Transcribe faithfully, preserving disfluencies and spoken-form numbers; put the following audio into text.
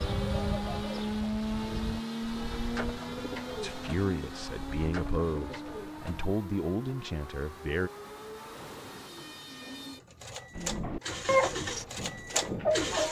Furious at being opposed, and told the old enchanter very